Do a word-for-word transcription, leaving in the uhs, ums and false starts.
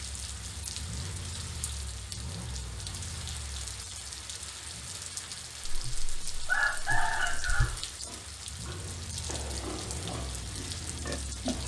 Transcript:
(no speech)